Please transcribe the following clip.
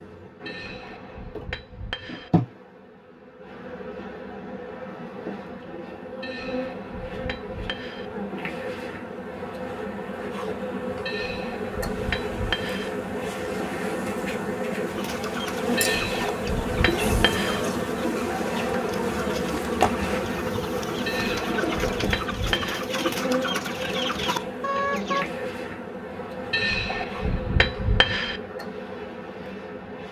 (no speech)